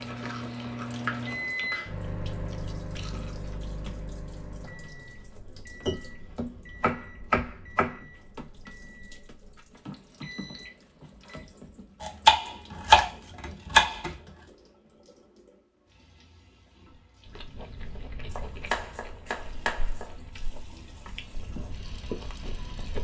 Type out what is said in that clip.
(no speech)